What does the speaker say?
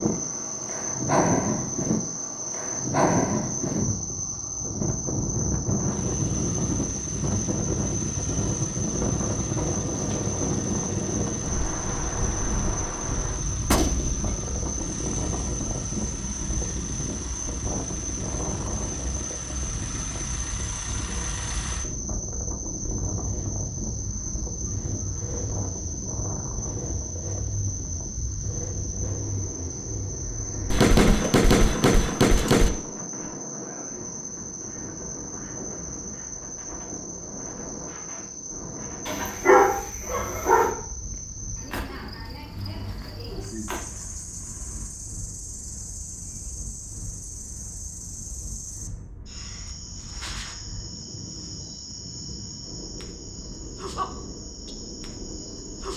(no speech)